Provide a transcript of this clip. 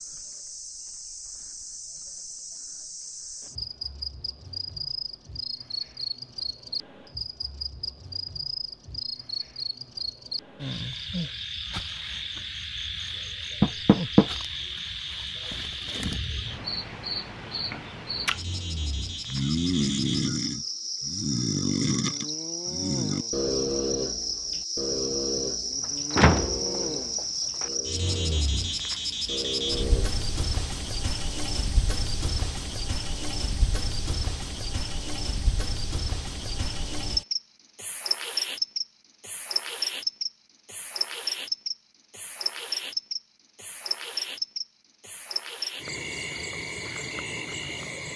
(no speech)